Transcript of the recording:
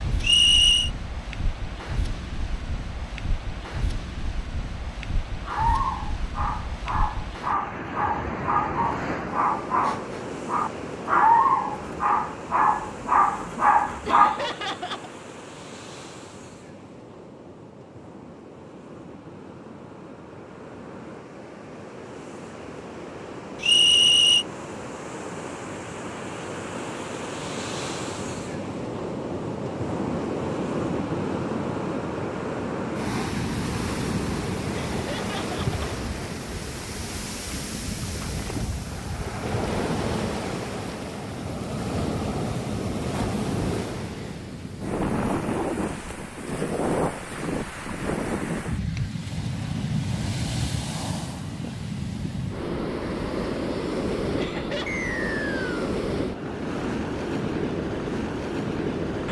(no speech)